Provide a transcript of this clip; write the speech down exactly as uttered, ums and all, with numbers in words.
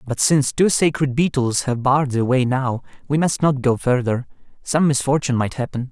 But since two sacred beetles have barred their way now, we must not go further. Some misfortune might happen.